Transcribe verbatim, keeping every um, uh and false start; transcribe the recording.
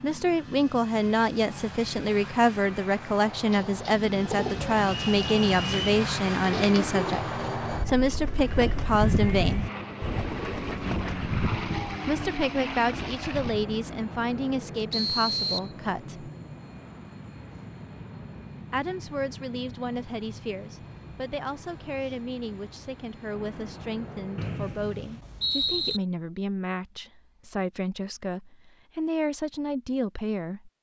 Mister Winkle had not yet sufficiently recovered the recollection of his evidence at the trial to make any observation on any subject, so Mr. Pickwick paused in vain. Mr. Pickwick bowed to each of the ladies, and finding escape impossible, cut. Adam's words relieved one of Hetty's fears, but they also carried a meaning which sickened her with a strengthened foreboding. "To think it may never be a match," sighed Francesca, "and they are such an ideal pair."